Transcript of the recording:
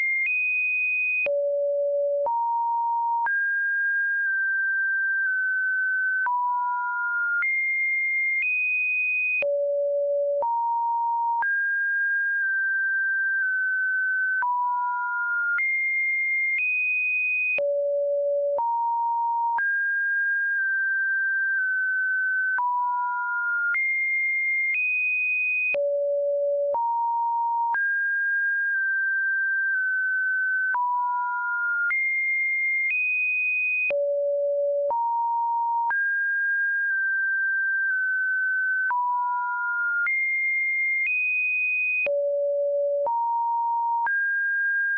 (no speech)